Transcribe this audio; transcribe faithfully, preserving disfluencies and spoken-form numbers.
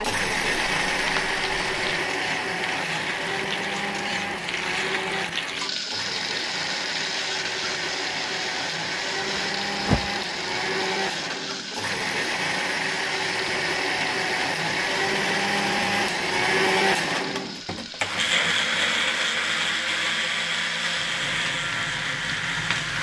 (no speech)